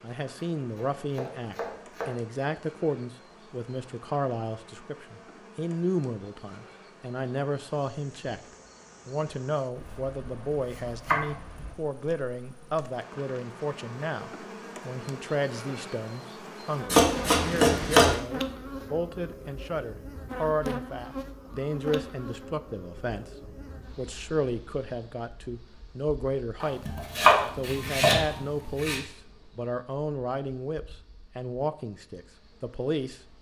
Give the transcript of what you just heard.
I have seen the ruffian act in exact accordance with Mr. Carlyle's description innumerable times, and I never saw him checked. I want to know whether the boy has any foreglittering of that glittering fortune now, when he treads these stones hungry. Here is Jericho, bolted and shuttered, hard and fast. Dangerous and destructive offense, which surely could have got to no greater height, though we have had no police but our own riding whips and walking sticks. The police,